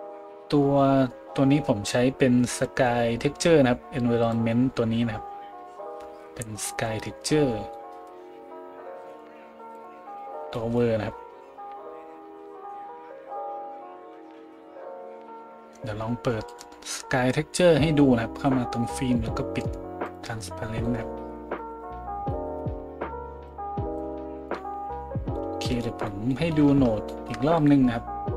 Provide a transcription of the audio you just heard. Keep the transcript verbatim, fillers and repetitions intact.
ตัวตัวนี้ผมใช้เป็น Sky Texture นะครับ Environment ตัวนี้นะครับเป็น Sky Texture ตัวเวอร์นะครับเดี๋ยวลองเปิด Sky Texture ให้ดูนะครับเข้ามาตรงฟิล์มแล้วก็ปิด Transparent นะครับโอเคเดี๋ยวผมให้ดูโหนดอีกรอบนึงนะครับ